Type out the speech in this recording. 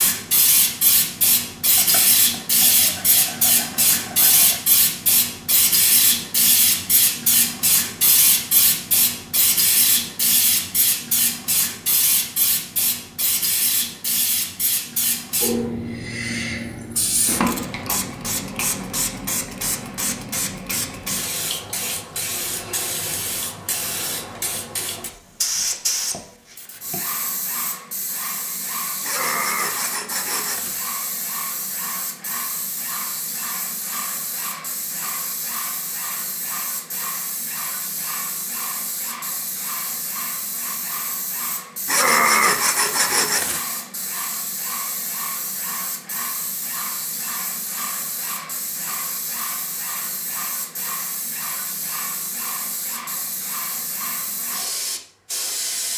(no speech)